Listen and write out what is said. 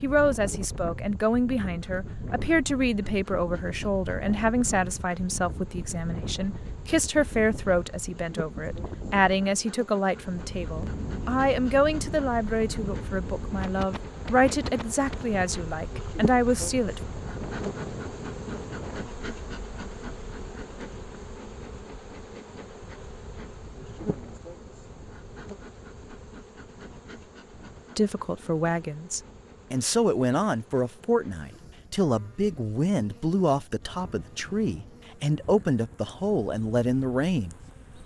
He rose as he spoke, and going behind her, appeared to read the paper over her shoulder, and having satisfied himself with the examination, kissed her fair throat as he bent over it, adding, as he took a light from the table, "I am going to the library to look for a book, my love. Write it exactly as you like, and I will steal it." Difficult for wagons. And so it went on for a fortnight, till a big wind blew off the top of the tree and opened up the hole and let in the rain.